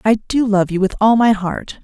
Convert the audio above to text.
I do love you with all my heart.